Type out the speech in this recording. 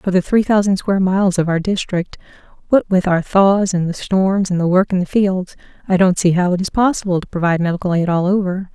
For the 3,000 square miles of our district, what with our thaws and the storms and the work in the fields, I don't see how it is possible to provide medical aid all over.